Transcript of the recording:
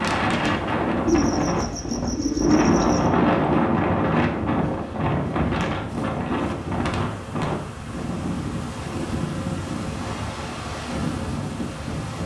(no speech)